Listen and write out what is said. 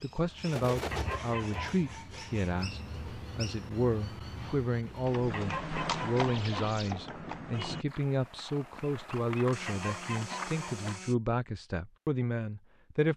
The question about our retreat, he had asked, as it were, quivering all over, rolling his eyes, and skipping up so close to Alyosha that he instinctively drew back a step. Worthy man, that if